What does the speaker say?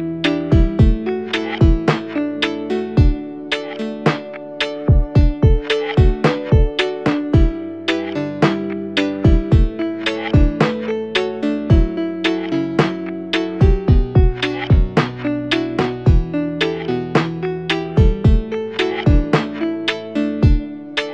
(no speech)